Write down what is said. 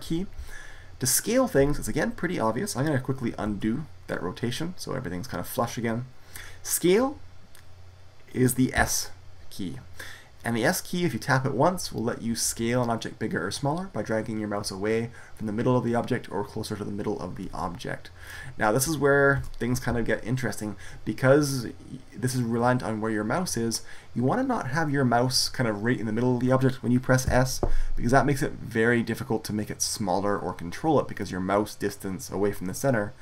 key. To scale things, it's again pretty obvious. I'm going to quickly undo that rotation so everything's kind of flush again. Scale is the S key. And the S key, if you tap it once, will let you scale an object bigger or smaller by dragging your mouse away from the middle of the object or closer to the middle of the object. Now this is where things kind of get interesting, because this is reliant on where your mouse is. You want to not have your mouse kind of right in the middle of the object when you press S, because that makes it very difficult to make it smaller or control it, because your mouse distance away from the center